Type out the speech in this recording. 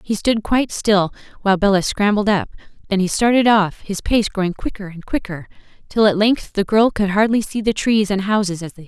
He stood quite still while Bella scrambled up. Then he started off, his pace growing quicker and quicker, till at length the girl could hardly see the trees and houses as they